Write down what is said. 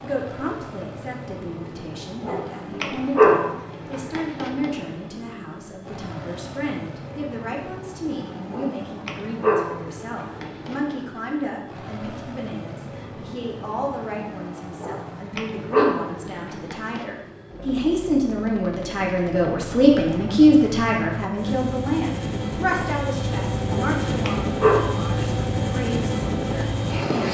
The goat promptly accepted the invitation back happy and nimble. They started on their journey to the house of the tumbler's friend. "Give the ripe ones to me, and you may keep the green ones for yourself." The monkey climbed up and picked the bananas, but he ate all the ripe ones himself and threw the green ones down to the tiger. He hastened to the room where the tiger and the goat were sleeping and accused the tiger of having killed the lamb. He thrust out his chest and marched along with the march like a brave soldier.